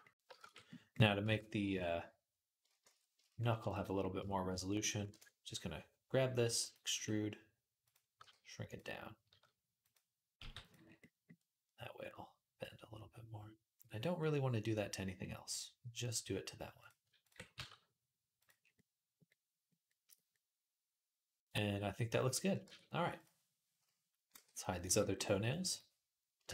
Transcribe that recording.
Now to make the knuckle have a little bit more resolution, just going to grab this, extrude, shrink it down. That way it'll bend a little bit more. I don't really want to do that to anything else. Just do it to that one. And I think that looks good. All right. Let's hide these other toenails.